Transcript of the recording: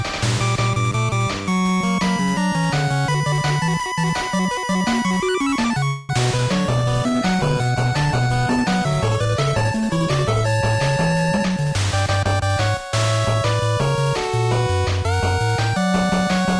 (no speech)